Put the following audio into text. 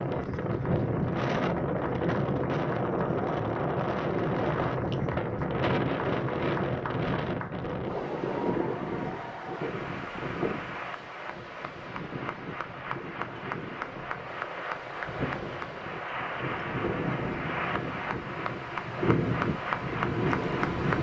(no speech)